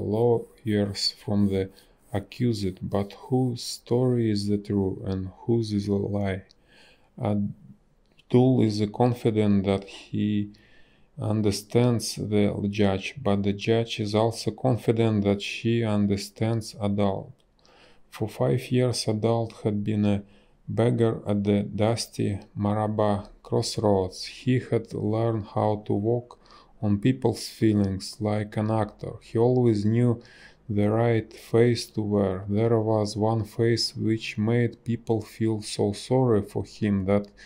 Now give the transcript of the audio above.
lawyers from the accused, but whose story is the true and whose is a lie? Abdul is confident that he understands the judge, but the judge is also confident that she understands Adult. For 5 years, Adult had been a beggar at the dusty Maraba crossroads. He had learned how to walk on people's feelings like an actor. He always knew the right face to wear. There was one face which made people feel so sorry for him that